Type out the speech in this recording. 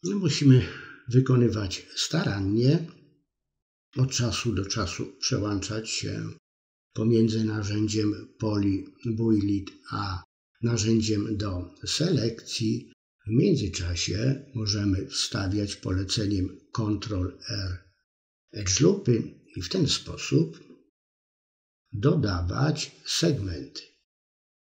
musimy wykonywać starannie, od czasu do czasu przełączać się pomiędzy narzędziem PolyBuild a narzędziem do selekcji. W międzyczasie możemy wstawiać poleceniem Ctrl+R edge loopy i w ten sposób dodawać segmenty.